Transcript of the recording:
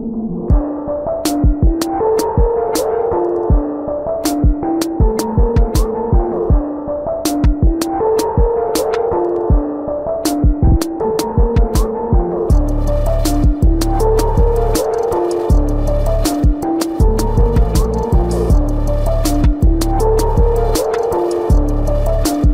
(no speech)